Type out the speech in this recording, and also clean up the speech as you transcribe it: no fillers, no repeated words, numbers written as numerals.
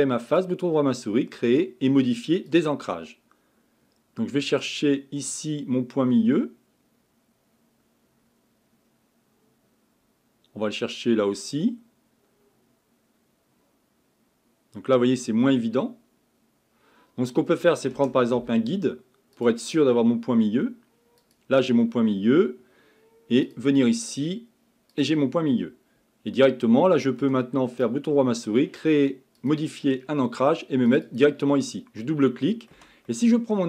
ma face, bouton droit ma souris, créer et modifier des ancrages. Donc je vais chercher ici mon point milieu. On va le chercher là aussi. Donc là, vous voyez, c'est moins évident. Donc ce qu'on peut faire, c'est prendre par exemple un guide pour être sûr d'avoir mon point milieu. Là, j'ai mon point milieu. Et venir ici, et j'ai mon point milieu. Et directement, là, je peux maintenant faire bouton droit ma souris, créer, modifier un ancrage et me mettre directement ici. Je double-clique. Et si je prends mon